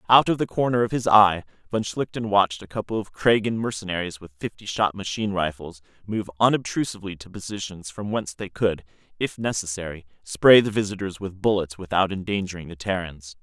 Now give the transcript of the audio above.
Out of the corner of his eye, von Schlichten watched a couple of Kragan mercenaries with 50-shot machine rifles move unobtrusively to positions from whence they could, if necessary, spray the visitors with bullets without endangering the Terrans.